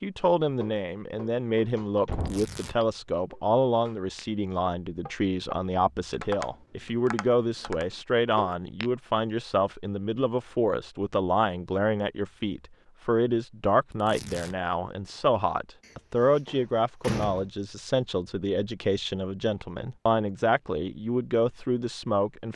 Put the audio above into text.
You told him the name, and then made him look with the telescope all along the receding line to the trees on the opposite hill. If you were to go this way, straight on, you would find yourself in the middle of a forest with a lion glaring at your feet, for it is dark night there now, and so hot. A thorough geographical knowledge is essential to the education of a gentleman. Line exactly, you would go through the smoke and